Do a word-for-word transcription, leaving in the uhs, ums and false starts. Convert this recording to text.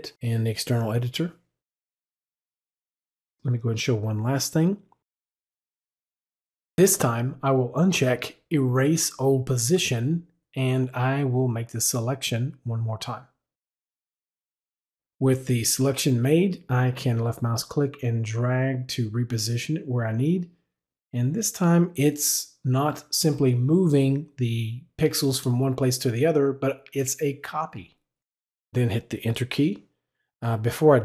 in the external editor. Let me go ahead and show one last thing. This time I will uncheck Erase Old Position, and I will make the selection one more time. With the selection made, I can left mouse click and drag to reposition it where I need. And this time it's not simply moving the pixels from one place to the other, but it's a copy. Then hit the Enter key. Uh, before I